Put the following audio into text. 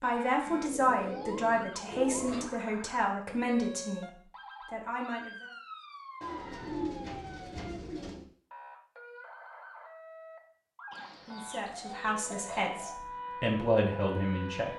I therefore desired the driver to hasten to the hotel recommended to me, that I might in search of houseless heads. Employed held him in check.